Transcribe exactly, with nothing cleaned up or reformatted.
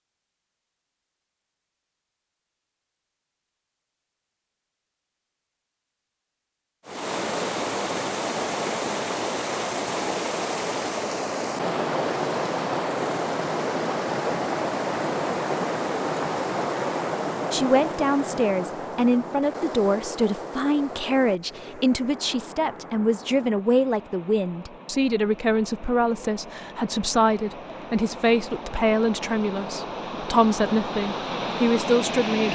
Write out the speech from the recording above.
She went downstairs, and in front of the door stood a fine carriage, into which she stepped and was driven away like the wind. Succeeded a recurrence of paralysis had subsided, and his face looked pale and tremulous. Tom said nothing. He was still struggling against